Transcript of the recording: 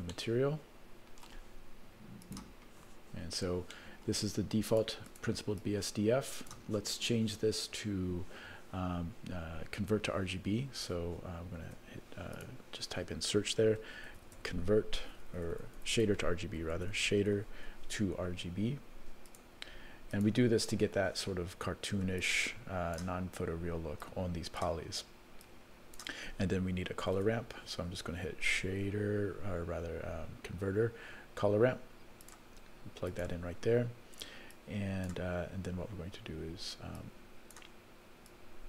material. And so this is the default principled BSDF. Let's change this to convert to RGB. So I'm going to just type in search there, convert, or shader to RGB rather, shader to RGB. And we do this to get that sort of cartoonish, non-photoreal look on these polys. And then we need a color ramp. So I'm just going to hit shader, or rather converter, color ramp. Plug that in right there. And then what we're going to do is